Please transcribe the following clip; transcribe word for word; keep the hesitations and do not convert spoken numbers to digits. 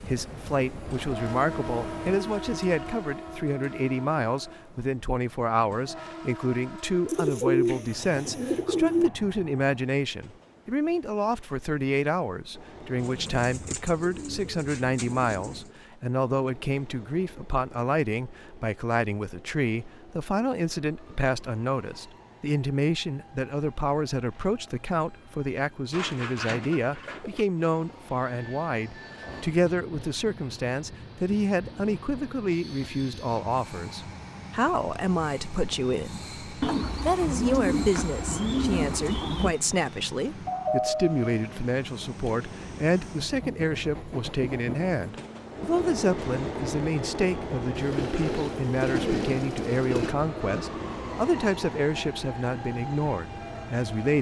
His flight, which was remarkable, inasmuch as he had covered three hundred eighty miles within twenty-four hours, including two unavoidable descents, struck the Teuton imagination. It remained aloft for thirty-eight hours, during which time it covered six hundred ninety miles, and although it came to grief upon alighting by colliding with a tree, the final incident passed unnoticed. The intimation that other powers had approached the Count for the acquisition of his idea became known far and wide, together with the circumstance that he had unequivocally refused all offers. "How am I to put you in?" "That is your business," she answered, quite snappishly. It stimulated financial support, and the second airship was taken in hand. Although the Zeppelin is the main stake of the German people in matters pertaining to aerial conquest, other types of airships have not been ignored, as related